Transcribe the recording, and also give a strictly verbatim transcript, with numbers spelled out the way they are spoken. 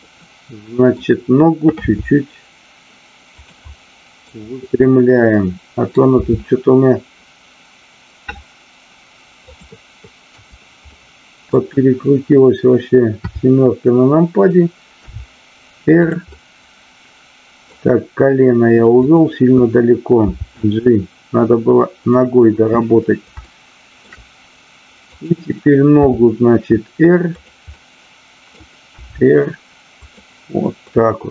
Значит, ногу чуть-чуть выпрямляем. А то она тут что-то у меня поперекрутилась вообще. Семерка на нампаде. R. Так, колено я увел сильно далеко. G. Надо было ногой доработать. И теперь ногу, значит, R. R. Вот так вот.